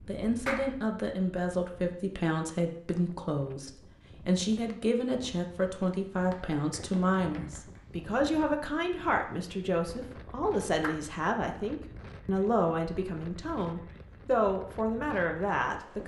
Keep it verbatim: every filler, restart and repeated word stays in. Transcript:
The incident of the embezzled fifty pounds had been closed, and she had given a check for twenty-five pounds to Myers. Because you have a kind heart, Mister Joseph. All the Sedleys have, I think, in a low and becoming tone. Though, for the matter of that, the